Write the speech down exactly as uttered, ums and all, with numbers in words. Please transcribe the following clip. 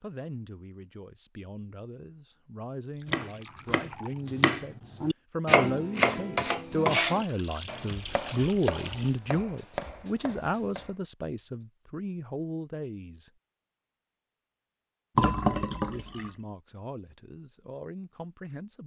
For then do we rejoice beyond others, rising like bright-winged insects from our lowly state to a higher life of glory and joy, which is ours for the space of three whole days. Letters, if these marks are letters, are incomprehensible.